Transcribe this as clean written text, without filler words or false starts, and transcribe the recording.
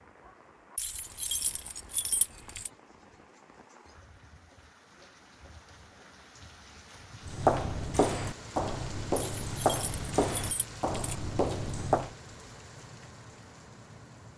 (no speech)